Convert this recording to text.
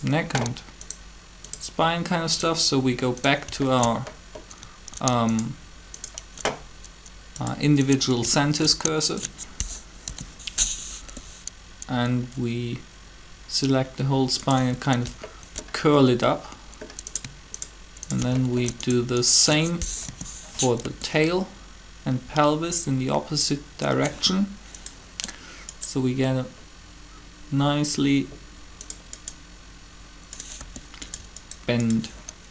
neck and spine kind of stuff. So we go back to our individual centers cursor, and we select the whole spine and kind of curl it up, and then we do the same for the tail and pelvis in the opposite direction, so we get a nicely bend